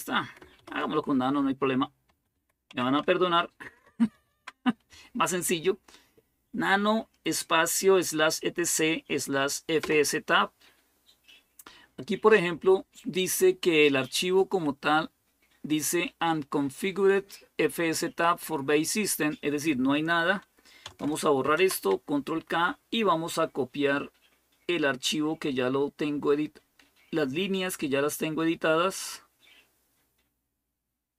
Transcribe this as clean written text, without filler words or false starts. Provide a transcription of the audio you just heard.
Está. Hagámoslo con nano, no hay problema. Me van a perdonar. Más sencillo. Nano espacio /etc /fstab. Aquí, por ejemplo, dice que el archivo como tal dice unconfigured fstab for base system, es decir, no hay nada. Vamos a borrar esto, control K, y vamos a copiar el archivo que ya lo tengo editado, las líneas que ya las tengo editadas.